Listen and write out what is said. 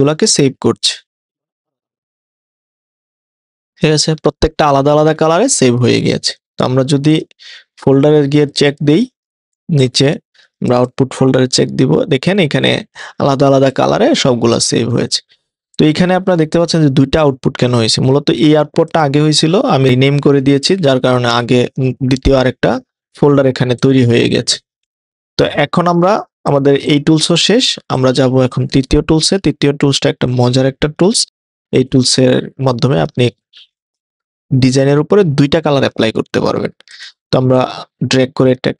গুলাকে সেভ করছে। ঠিক আছে, প্রত্যেকটা আলাদা আলাদা কালারে সেভ হয়ে গিয়েছে। তো আমরা যদি ফোল্ডারে গিয়ে চেক দেই, নিচে আমরা আউটপুট ফোল্ডারে চেক দিব, দেখেন এখানে আলাদা আলাদা কালারে সবগুলা সেভ হয়েছে। তো এখানে আপনারা দেখতে পাচ্ছেন যে দুইটা আউটপুট কেন হয়েছে, মূলত এই আউটপুটটা আগে হয়েছিল, আমি রিনেম করে দিয়েছি, যার কারণে আগে দ্বিতীয় আরেকটা ফোল্ডার এখানে তৈরি হয়ে গেছে। তো এখন আমরা আমাদের এই টুলসও শেষ, আমরা যাব এখন তৃতীয় টুলসে। তৃতীয় টুলসটা একটা মজার একটা টুলস। এই টুলসের মাধ্যমে আপনি ডিজাইনের উপরে দুইটা কালার অ্যাপ্লাই করতে পারবেন। তো আমরা ড্র্যাগ করে